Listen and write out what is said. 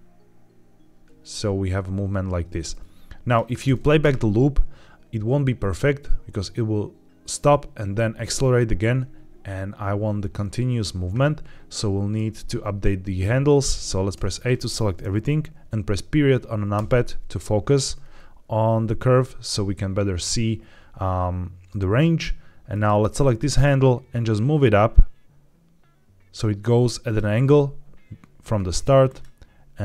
So we have a movement like this. Now, if you play back the loop, it won't be perfect because it will stop and then accelerate again. And I want the continuous movement, so we'll need to update the handles. So let's press A to select everything and press period on the numpad to focus on the curve so we can better see the range. And now let's select this handle and just move it up so it goes at an angle from the start.